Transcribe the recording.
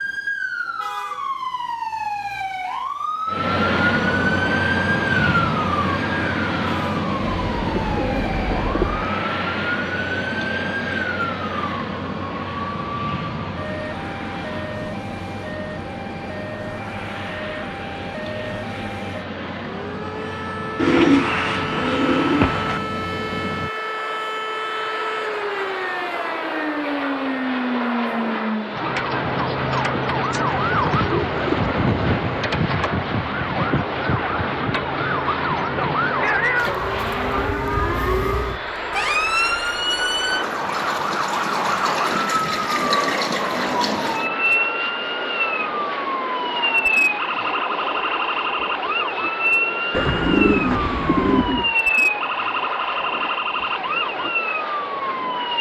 (no speech)